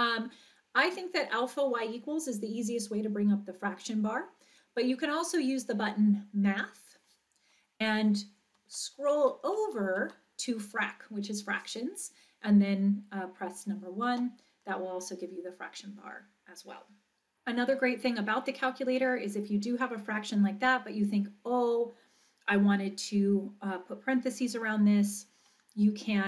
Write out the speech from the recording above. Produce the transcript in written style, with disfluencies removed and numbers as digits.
I think that alpha y equals is the easiest way to bring up the fraction bar, but you can also use the button Math and scroll over to frac, which is fractions, and then press number 1. That will also give you the fraction bar as well. Another great thing about the calculator is if you do have a fraction like that, but you think, oh, I wanted to put parentheses around this, you can